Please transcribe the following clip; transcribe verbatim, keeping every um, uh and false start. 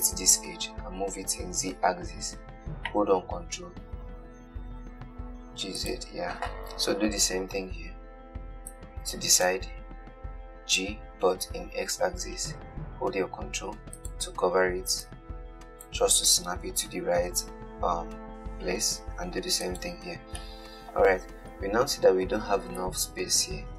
to this edge and move it in Z axis. Hold on Control G Z, yeah. So do the same thing here. To the side, G dot in X axis. Hold your Control to cover it, just to snap it to the right um, place, and do the same thing here. Alright, we now see that we don't have enough space here,